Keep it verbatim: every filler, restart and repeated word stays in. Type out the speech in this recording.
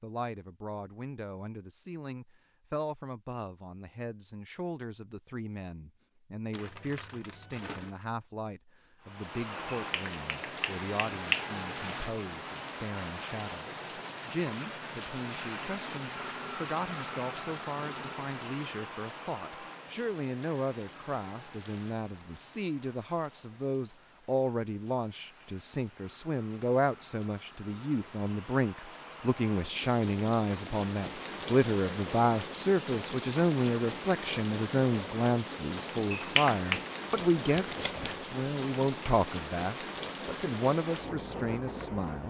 The light of a broad window under the ceiling fell from above on the heads and shoulders of the three men, and they were fiercely distinct in the half light of the big courtroom, where the audience seemed composed of staring shadows. Jim, between two questions, forgot himself so far as to find leisure for a thought. Surely in no other craft, as in that of the sea, do the hearts of those already launched to sink or swim go out so much to the youth on the brink, looking with shining eyes upon that glitter of the vast surface which is only a reflection of his own glances full of fire. What we get? Well, we won't talk of that. But could one of us restrain a smile?